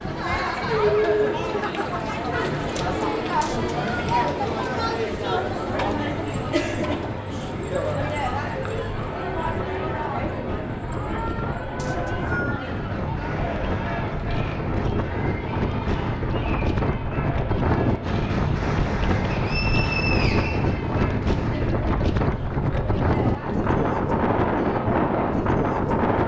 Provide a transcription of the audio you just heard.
(no speech)